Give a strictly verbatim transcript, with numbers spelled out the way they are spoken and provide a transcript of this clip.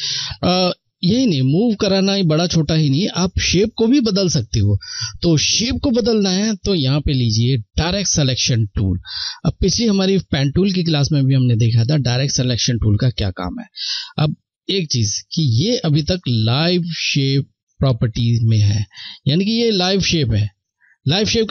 यही नहीं, मूव कराना ही बड़ा छोटा ही नहीं, आप शेप को भी बदल सकते हो। तो शेप को बदलना है तो यहाँ पे लीजिए डायरेक्ट सिलेक्शन टूल। अब पिछली हमारी पेन टूल की क्लास में भी हमने देखा था डायरेक्ट सिलेक्शन टूल का क्या काम है। अब एक चीज कि ये अभी तक लाइव शेप प्रॉपर्टीज में है, यानी कि ये लाइव शेप है। Live shape